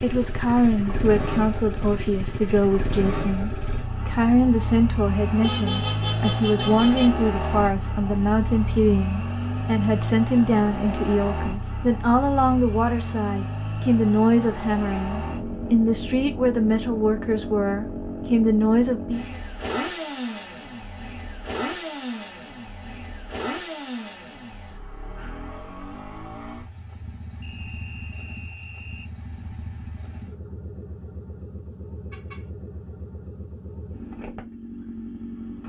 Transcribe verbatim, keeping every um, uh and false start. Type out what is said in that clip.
It was Chiron who had counseled Orpheus to go with Jason. Chiron the centaur had met him as he was wandering through the forest on the mountain Pelion, and had sent him down into Iolcus. Then all along the waterside came the noise of hammering. In the street where the metal workers were came the noise of beating.